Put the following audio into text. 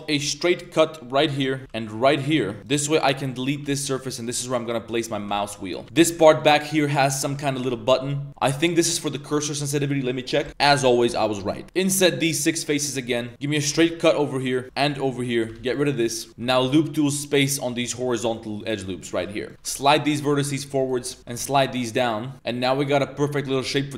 a straight cut right here and right here. This way I can delete this surface, and this is where I'm gonna place my mouse wheel. This part back here has some kind of little button. I think this is for the cursor sensitivity. Let me check. As always, I was right. Inset these 6 faces again. Give me a straight cut over here and over here. Get rid of this. Now loop tool space on these horizontal edge loops right here. Slide these vertices forwards and slide these down. And now we got a perfect little shape for